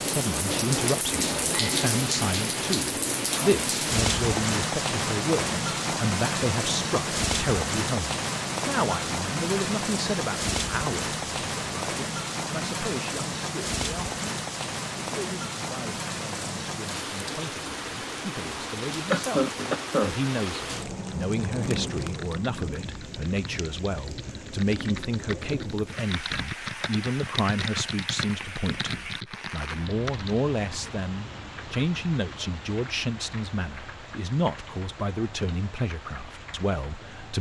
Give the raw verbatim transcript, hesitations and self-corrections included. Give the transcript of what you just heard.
Suddenly she interrupts herself and stands silent too. This, on observing the effect of her words, and that they have struck terribly home. Now I remember there was nothing said about the hours, and I suppose she understood the afternoon. If you were inspired by acquainted with her, you could ask the lady herself. And he knows her, knowing her history, or enough of it, her nature as well, to make him think her capable of anything, even the crime her speech seems to point to, neither more nor less than change he notes in George Shenstone's manner is not caused by the returning pleasure craft, as well